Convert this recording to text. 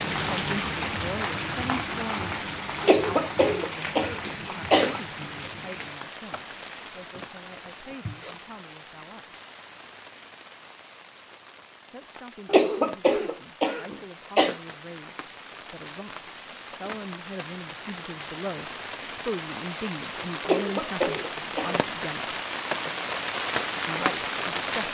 Below, exposed and indignant, and glowing countenance on its again. And right, a disgust